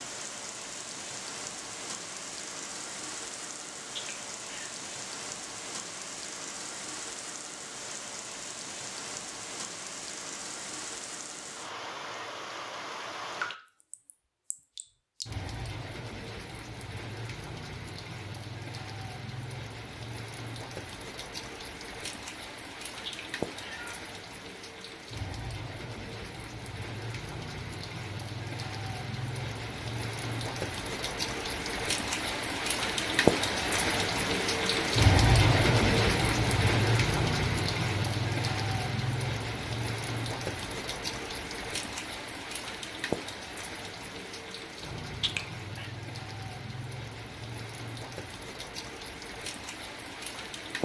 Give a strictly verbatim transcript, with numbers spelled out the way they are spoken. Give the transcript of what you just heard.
(no speech)